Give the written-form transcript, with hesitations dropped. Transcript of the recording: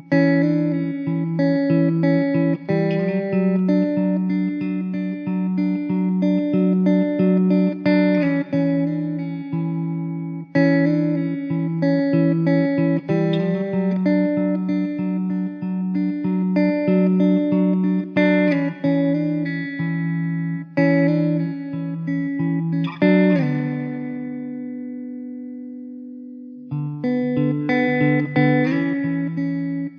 (no speech)